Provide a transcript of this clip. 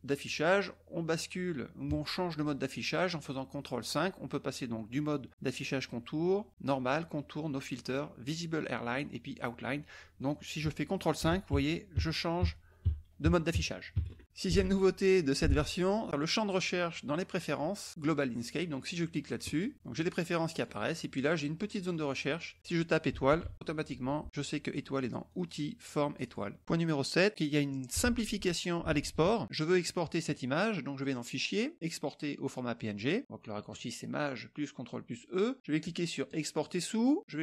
d'affichage, on bascule ou on change de mode d'affichage en faisant CTRL 5. On peut passer donc du mode d'affichage contour, normal, contour, no filter, visible airline et puis outline. Donc si je fais CTRL 5, vous voyez, je change de mode d'affichage. 6e nouveauté de cette version, le champ de recherche dans les préférences Global Inkscape. Donc si je clique là-dessus, j'ai des préférences qui apparaissent et puis là j'ai une petite zone de recherche. Si je tape étoile, automatiquement je sais que étoile est dans outils, forme, étoile. Point numéro 7, il y a une simplification à l'export. Je veux exporter cette image, donc je vais dans Fichier, exporter au format PNG. Donc le raccourci c'est Maj plus CTRL plus E. Je vais cliquer sur exporter sous, je vais